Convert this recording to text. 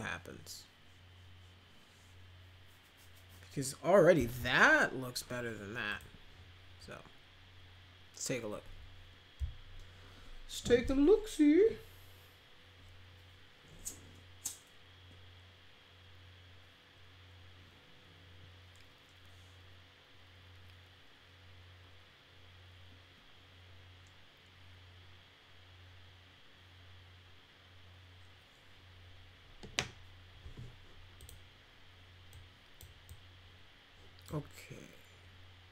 happens. Because already that looks better than that. So let's take a look. Let's take a look, see. Okay.